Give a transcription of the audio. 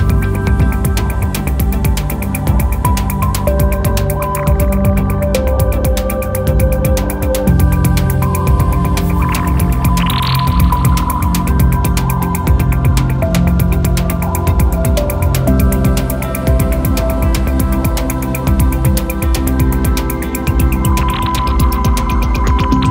(no speech)